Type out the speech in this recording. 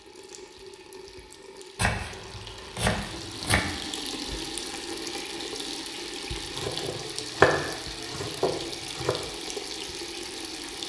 (no speech)